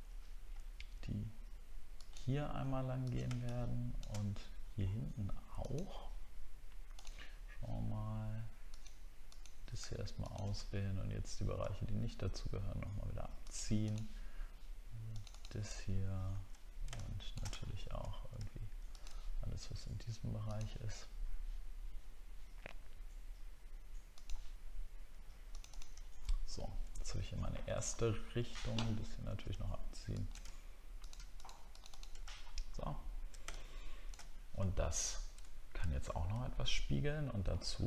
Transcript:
die hier einmal lang gehen werden und hier hinten auch. Schauen wir mal, das hier erstmal auswählen und jetzt die Bereiche, die nicht dazu gehören, nochmal wieder abziehen. Das hier und natürlich auch irgendwie alles, was in diesem Bereich ist. So, jetzt habe ich hier meine erste Richtung, das hier natürlich noch abziehen. So. Und das kann jetzt auch noch etwas spiegeln und dazu